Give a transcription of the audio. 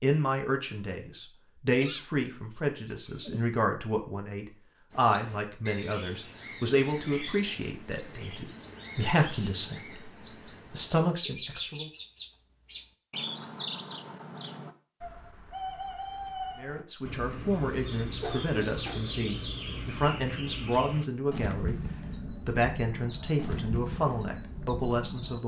In my urchin days, days free from prejudices in regard to what one ate, I, like many others, was able to appreciate that dainty. We have to dissect. The stomach's inexorable merits which our former ignorance prevented us from seeing. The front entrance broadens into a gallery, the back entrance tapers into a funnel neck, opalescence of the